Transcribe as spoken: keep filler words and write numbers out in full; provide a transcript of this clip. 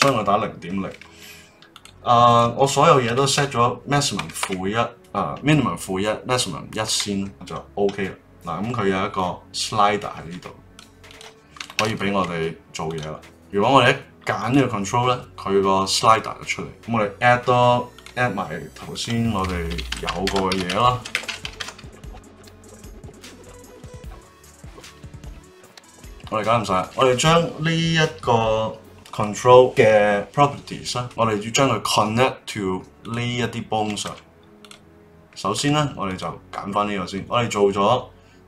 所以我打零點零。啊、uh, ，我所有嘢都 set 咗 maximum 負一，啊 minimum 負一 ，maximum 一先就 OK 啦。嗱，咁佢有一個 slider 喺呢度，可以俾我哋做嘢啦。如果我哋一揀呢個 control 咧，佢個 slider 就出嚟。咁我哋 add 多 add 埋頭先我哋有過嘅嘢啦。我哋搞唔晒，我哋將呢一個 control 嘅 properties 咧，我哋要將佢 connect to 呢一啲 bones。首先咧，我哋就揀翻呢個先。我哋做咗